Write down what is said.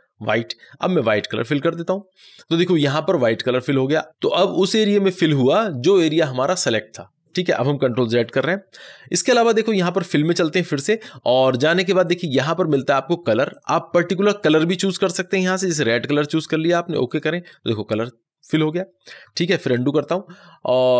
White. अब मैं white colour fill कर देता हूं, तो देखो यहां पर वाइट कलर फिल हो गया। तो अब उस एरिया में फिल हुआ जो एरिया हमारा सेलेक्ट था, ठीक है। अब हम कंट्रोल Z कर रहे हैं। इसके अलावा देखो यहां पर फिल में चलते हैं फिर से, और जाने के बाद देखिए यहां पर मिलता है आपको कलर। आप पर्टिकुलर कलर भी चूज कर सकते हैं यहां से, जैसे रेड कलर चूज कर लिया आपने, ओके करें तो देखो कलर फिल हो गया, ठीक है। फिर अंडू करता हूं और